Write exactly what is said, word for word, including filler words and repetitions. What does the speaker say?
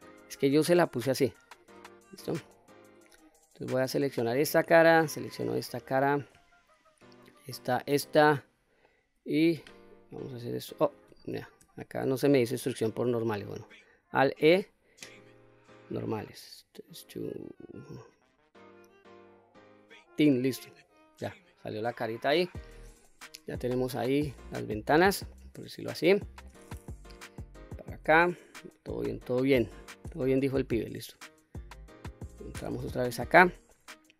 Es que yo se la puse así. ¿Listo? Entonces voy a seleccionar esta cara, selecciono esta cara, esta, esta, y vamos a hacer esto. Oh, ya, acá no se me dice instrucción por normales. Bueno, al E, normales. Tin, listo. Ya, salió la carita ahí. Ya tenemos ahí las ventanas, por decirlo así. Para acá, todo bien, todo bien. Todo bien, dijo el pibe, listo. Entramos otra vez acá.